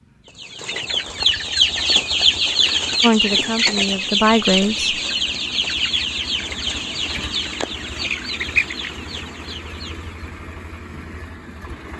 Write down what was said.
According to the company of the Bygraves.